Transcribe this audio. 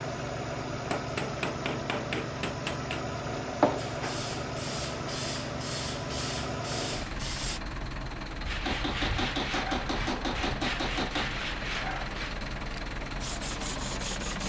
(no speech)